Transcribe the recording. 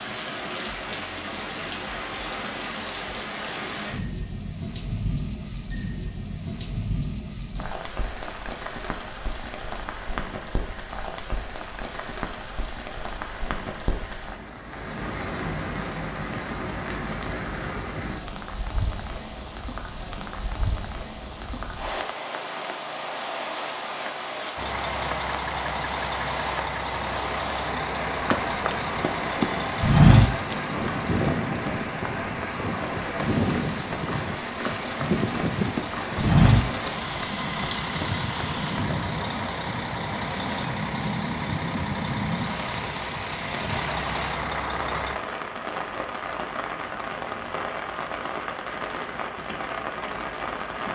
(no speech)